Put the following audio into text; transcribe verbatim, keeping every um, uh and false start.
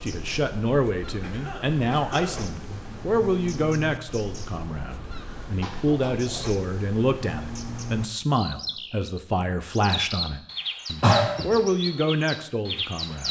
She has shut Norway to me, and now Iceland. Where will you go next, old comrade?" And he pulled out his sword and looked at it, and smiled as the fire flashed on it. "Where will you go next, old comrade?"